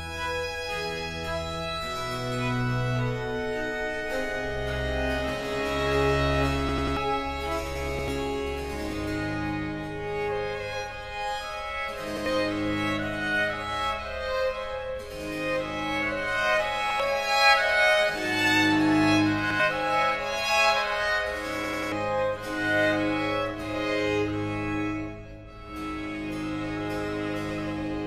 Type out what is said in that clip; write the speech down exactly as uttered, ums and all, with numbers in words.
(no speech)